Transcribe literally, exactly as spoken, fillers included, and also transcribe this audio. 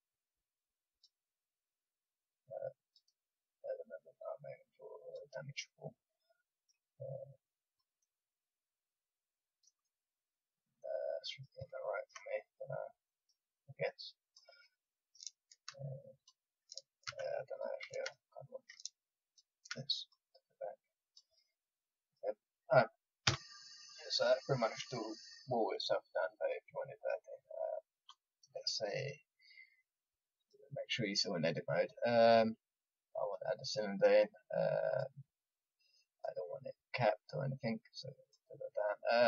هذا ما ما ينفع تعمل تشوفوا should be in the right for me, then I forget. Uh, uh, then I actually uh, can't watch this. Take it back. Yep. Uh, yes, I pretty much do more stuff done by twenty thirty. Uh, let's say, make sure you're still in edit mode. Um, I want to add a cylinder in. Uh, I don't want it capped or anything, so put that down. Uh,